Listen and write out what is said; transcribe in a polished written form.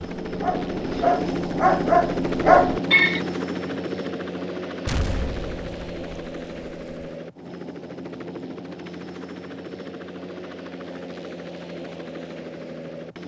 (no speech)